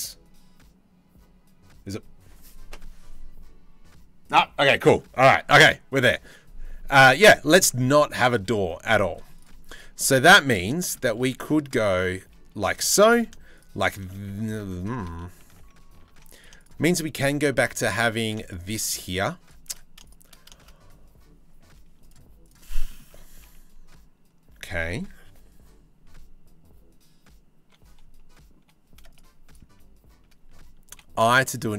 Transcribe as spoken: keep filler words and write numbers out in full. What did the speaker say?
Is it? Ah, okay, cool. All right, okay, we're there. Uh, yeah, let's not have a door at all. So that means that we could go like so, like... Mm, means we can go back to having this here. Okay. I to do an